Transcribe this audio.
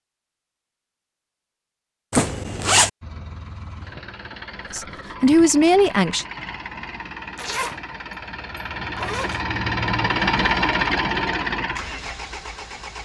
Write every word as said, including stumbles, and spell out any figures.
And who was merely anxious.